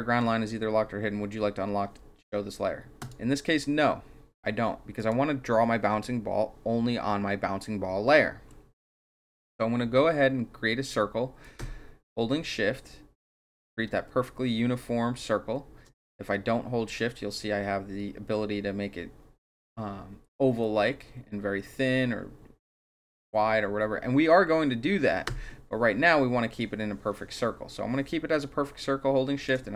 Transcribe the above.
ground line is either locked or hidden. Would you like to unlock to show this layer? In this case, no, I don't, because I want to draw my bouncing ball only on my bouncing ball layer. So I'm going to go ahead and create a circle, holding shift, create that perfectly uniform circle. If I don't hold shift, you'll see I have the ability to make it oval-like and very thin or wide or whatever. And we are going to do that. But right now we want to keep it in a perfect circle. So I'm going to keep it as a perfect circle, holding shift, and